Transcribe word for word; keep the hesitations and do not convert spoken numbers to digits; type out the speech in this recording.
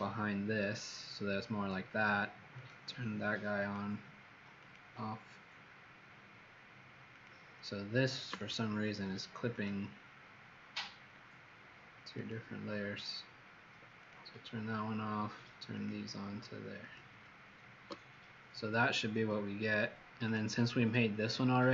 behind this so that it's more like that. Turn that guy on, off. So this, for some reason, is clipping two different layers. So turn that one off, turn these on to there. So that should be what we get. And then since we made this one already,